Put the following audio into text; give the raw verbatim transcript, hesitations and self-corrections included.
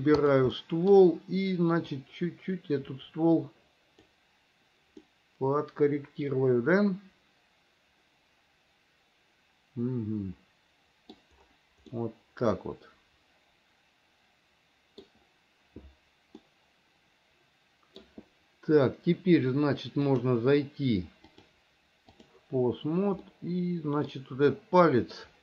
Убираю ствол и, значит, чуть-чуть я тут ствол подкорректирую, да? Угу. Вот так вот. Так, теперь, значит, можно зайти в полосмод и, значит, вот этот палец